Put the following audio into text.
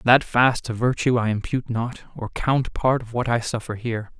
That fast to virtue I impute not, or count part of what I suffer here.